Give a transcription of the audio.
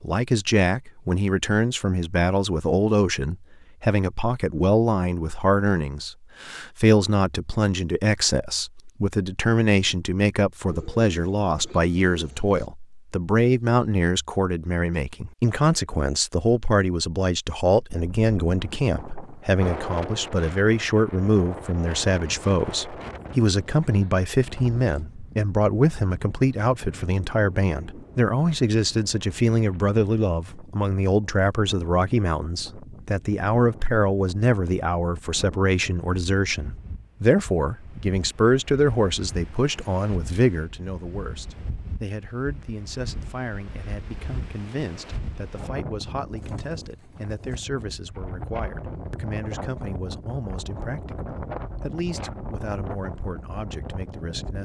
Like as Jack, when he returns from his battles with old Ocean, having a pocket well lined with hard earnings, fails not to plunge into excess, with the determination to make up for the pleasure lost by years of toil. The brave mountaineers courted merrymaking. In consequence, the whole party was obliged to halt and again go into camp, having accomplished but a very short remove from their savage foes. He was accompanied by 15 men, and brought with him a complete outfit for the entire band. There always existed such a feeling of brotherly love among the old trappers of the Rocky Mountains that the hour of peril was never the hour for separation or desertion. Therefore, giving spurs to their horses, they pushed on with vigor to know the worst. They had heard the incessant firing and had become convinced that the fight was hotly contested and that their services were required. Their commander's company was almost impracticable, at least without a more important object to make the risk necessary.